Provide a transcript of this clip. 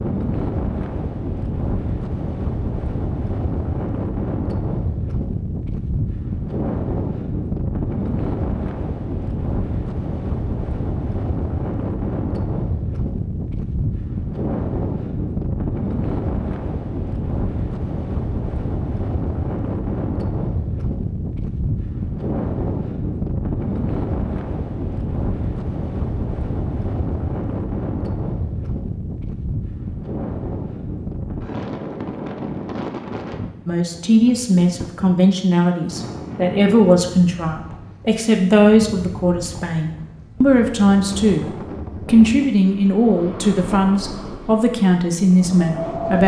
Most tedious mess of conventionalities that ever was contrived, except those of the court of Spain. A number of times too, contributing in all to the funds of the Countess in this manner.